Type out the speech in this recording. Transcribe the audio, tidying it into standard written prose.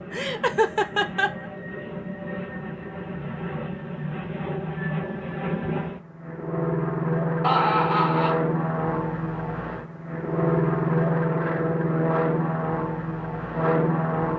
(no speech)